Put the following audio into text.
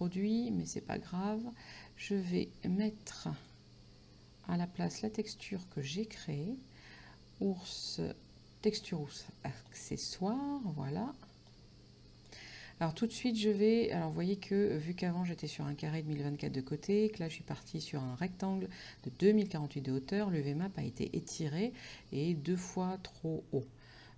produit, mais c'est pas grave. Je vais mettre à la place la texture que j'ai créée. Ours, texture ours accessoire, voilà. Alors tout de suite je vais, alors vous voyez que vu qu'avant j'étais sur un carré de 1024 de côté, que là je suis partie sur un rectangle de 2048 de hauteur, le VMAP a été étiré et 2 fois trop haut.